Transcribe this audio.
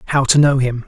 How to know him.